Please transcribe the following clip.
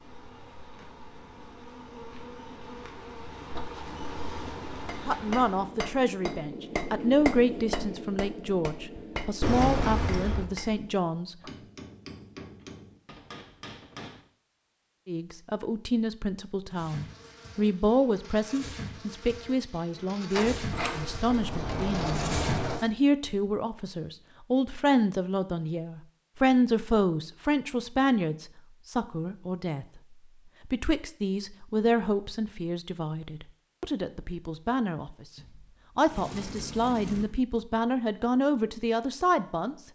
Hutton Run off the Treasury Bench, at no great distance from Lake George, a small affluent of the St. John's, leagues of Utina's principal town. Ribot was present, conspicuous by his long beard and astonishment to be known. And here too were officers, old friends of Laudonnière, friends or foes, French or Spaniards, succour or death. Betwixt these were their hopes and fears divided. Voted at the People's Banner office. I thought Mr. Slide and the People's Banner had gone over to the other side, Bunce.